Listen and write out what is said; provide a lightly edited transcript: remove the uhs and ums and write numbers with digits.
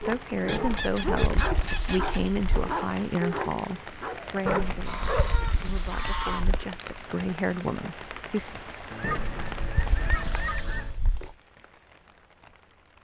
Though carried and so held, we came into a high inner hall, ran the gate, and were brought before a majestic, grey-haired woman, who